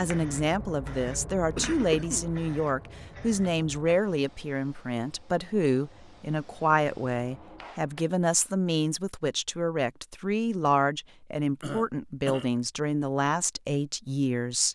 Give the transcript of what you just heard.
As an example of this, there are 2 ladies in New York whose names rarely appear in print, but who, in a quiet way, have given us the means with which to erect 3 large and important buildings during the last 8 years.